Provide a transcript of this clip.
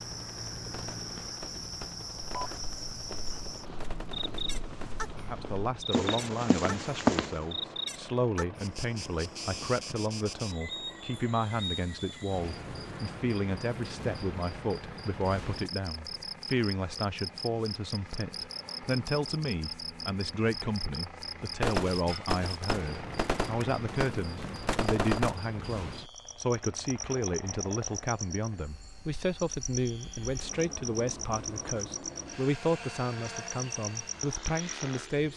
Perhaps the last of a long line of ancestral cells, slowly and painfully I crept along the tunnel, keeping my hand against its wall, and feeling at every step with my foot before I put it down, fearing lest I should fall into some pit, then tell to me, and this great company, the tale whereof I have heard. I was at the curtains, and they did not hang close, so I could see clearly into the little cavern beyond them. We set off at noon and went straight to the west part of the coast, where we thought the sound must have come from. With planks and the staves